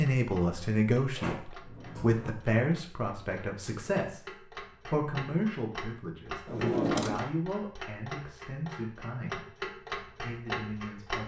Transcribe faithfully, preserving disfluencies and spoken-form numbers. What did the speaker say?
enable us to negotiate with the fairest prospect of success for commercial privileges of the most valuable and extensive kind in the dominions of